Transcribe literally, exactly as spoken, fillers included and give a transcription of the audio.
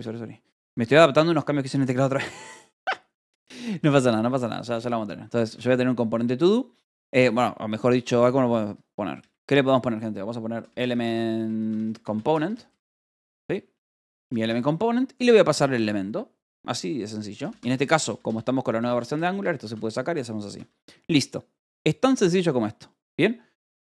Sorry, sorry. Me estoy adaptando a unos cambios que hice en el teclado otra vez. No pasa nada, no pasa nada. Ya, ya la vamos a tener. Entonces, yo voy a tener un componente todo. Eh, bueno, o mejor dicho, ¿cómo lo podemos poner? ¿Qué le podemos poner, gente? Vamos a poner element component. ¿Sí? Mi element component. Y le voy a pasar el elemento. Así de sencillo. Y en este caso, como estamos con la nueva versión de Angular, esto se puede sacar y hacemos así. Listo. Es tan sencillo como esto. ¿Bien?